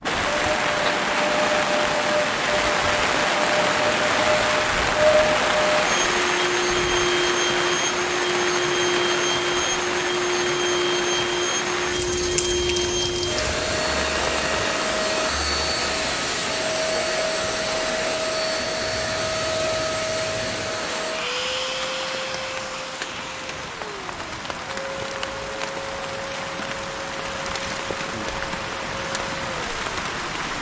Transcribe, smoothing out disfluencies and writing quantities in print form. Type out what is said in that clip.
(no speech)